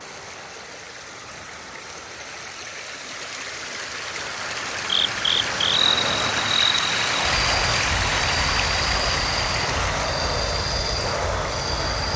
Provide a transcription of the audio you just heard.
(no speech)